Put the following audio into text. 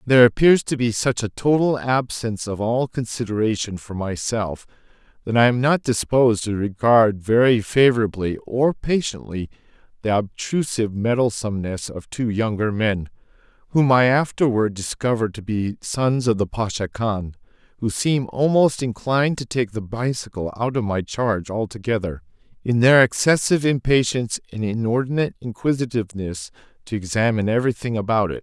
There appears to be such a total absence of all consideration for myself that I am not disposed to regard very favorably or patiently the obtrusive meddlesomeness of 2 younger men, whom I afterward discovered to be sons of the Pasha Khan, who seem almost inclined to take the bicycle out of my charge altogether. In their excessive impatience and inordinate inquisitiveness to examine everything about it,